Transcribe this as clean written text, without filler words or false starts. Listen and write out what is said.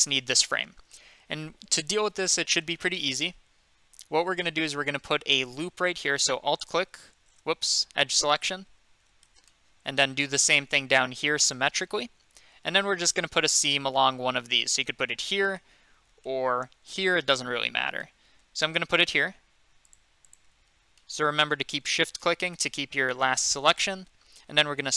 need this frame. And to deal with this, it should be pretty easy. What we're going to do is we're going to put a loop right here. So Alt-click, edge selection, and then do the same thing down here symmetrically. And then we're just going to put a seam along one of these. So you could put it here or here. It doesn't really matter. So I'm going to put it here. So remember to keep shift clicking to keep your last selection. And then we're going to